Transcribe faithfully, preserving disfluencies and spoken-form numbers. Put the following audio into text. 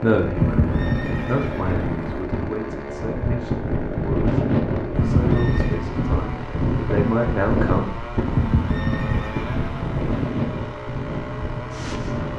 No, no findings would have waited so patiently in the world for so long a space of time that they might now come.